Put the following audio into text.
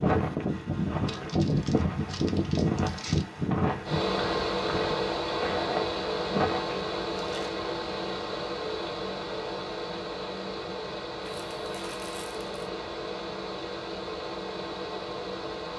(no speech)